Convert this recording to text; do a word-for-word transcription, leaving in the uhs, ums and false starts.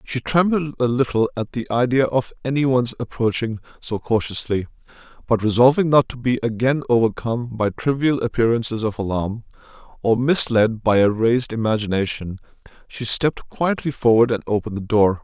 She trembled a little at the idea of anyone's approaching so cautiously, but resolving not to be again overcome by trivial appearances of alarm, or misled by a raised imagination, she stepped quietly forward and opened the door.